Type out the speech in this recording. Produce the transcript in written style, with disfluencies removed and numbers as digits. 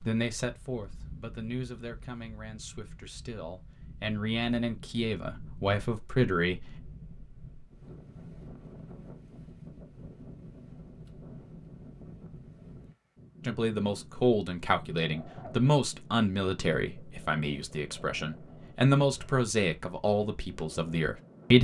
Then they set forth, but the news of their coming ran swifter still, and Rhiannon and Kieva, wife of Pryderi, simply the most cold and calculating, the most unmilitary, if I may use the expression, and the most prosaic of all the peoples of the earth.